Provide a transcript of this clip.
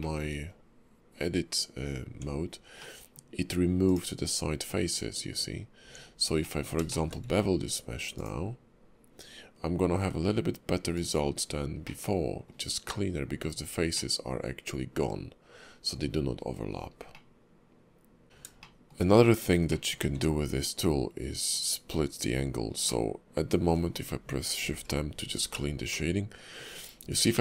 my edit mode, it removed the side faces, you see. So if I, for example, bevel this mesh now, I'm gonna have a little bit better results than before, just cleaner, because the faces are actually gone, so they do not overlap. Another thing that you can do with this tool is split the angle. So at the moment, if I press Shift M to just clean the shading, you see if